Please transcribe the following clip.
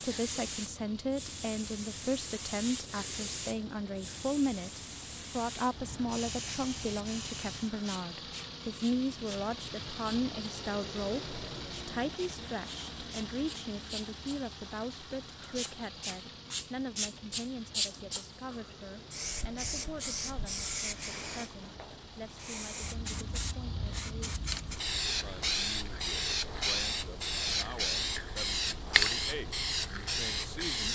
To this I consented, and in the first attempt, after staying under a full minute, brought up a small leather trunk belonging to Captain Barnard. His knees were lodged upon a stout rope, tightly stretched, and reaching from the heel of the bowsprit to a catbag. None of my companions had as yet discovered her, and I forbore to tell them of her for the present, lest we might again be disappointed at the least. But you were French of Okinawa in 1748, in the same season